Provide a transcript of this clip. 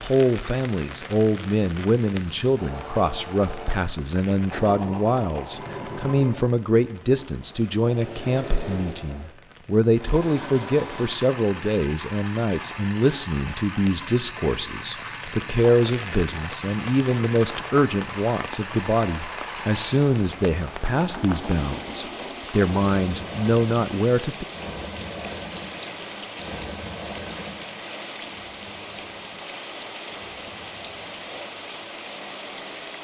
Whole families, old men, women, and children, cross rough passes and untrodden wilds, coming from a great distance to join a camp meeting, where they totally forget for several days and nights in listening to these discourses the cares of business and even the most urgent wants of the body. As soon as they have passed these bounds, their minds know not where to fix.